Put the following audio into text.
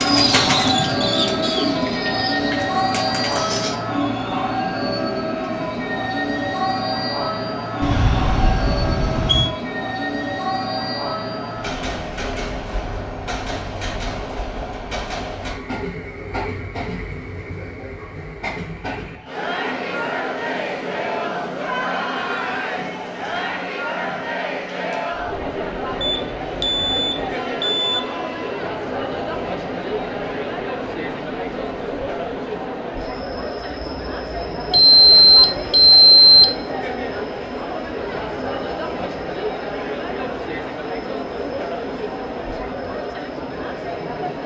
(no speech)